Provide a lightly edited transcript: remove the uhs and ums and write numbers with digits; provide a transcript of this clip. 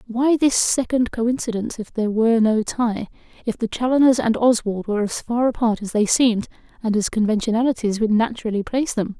Why this second coincidence if there were no tie, if the Challoners and Oswald were as far apart as they seemed, and as conventionalities would naturally place them?